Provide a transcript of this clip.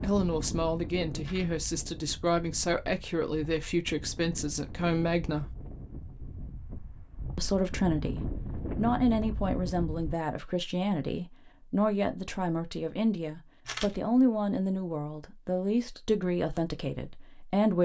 Elinor smiled again to hear her sister describing so accurately their future expenses at Combe Magna. A sort of trinity, not in any point resembling that of Christianity, nor yet the Trimurti of India, but the only one in the New World, the least degree authenticated, and where